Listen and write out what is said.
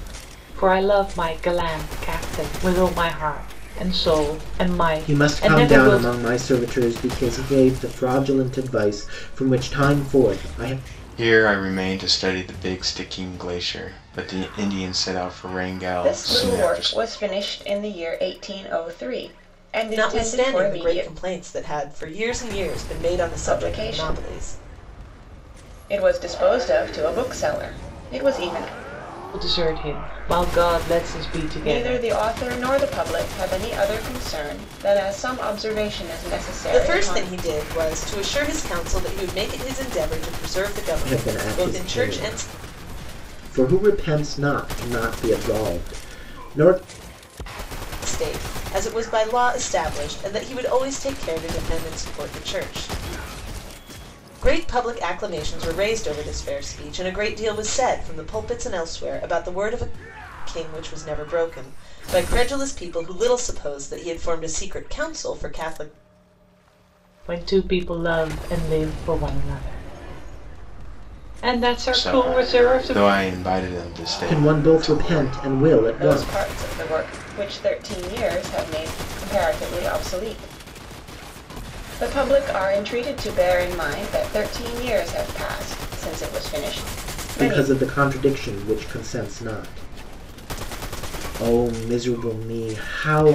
For I love my gallant captain with all my heart and soul and might. You must come down among my servitors, because he gave the fraudulent advice from which time forth I have... Here I remained to study the Big Stickeen Glacier, but the Indians set out for Wrangell. This little work was finished in the year 1803, and notwithstanding the great complaints that had for years and years been made on the subject of monopolies. It was disposed of to a bookseller. It was even... will desert him, while God lets us be together. Neither the author nor the public have any other concern than as some observation is necessary. The first thing he did was to assure his council that he would make it his endeavor to preserve the government, both in church and... For who repents not cannot be absolved, nor... state, as it was by law established, and that he would always take care to defend and support the church. Great public acclamations were raised over this fair speech, and a great deal was said, from the pulpits and elsewhere, about the word of a king which was never broken, by credulous people who little supposed that he had formed a secret council for Catholic... When two people love and live for one another. And that's our cool reserve. Though I invited them to stay. Can one both repent and will at once? Those parts of the work which 13 years have made comparatively obsolete. The public are entreated to bear in mind that 13 years have passed since it was finished. Because of the contradiction which consents not. Oh, miserable me, how